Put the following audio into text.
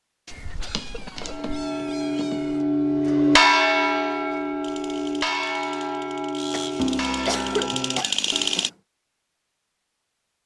(no speech)